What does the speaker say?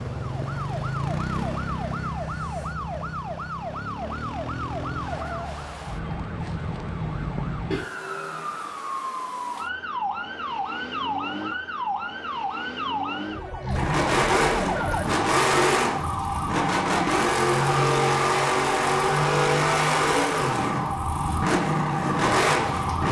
(no speech)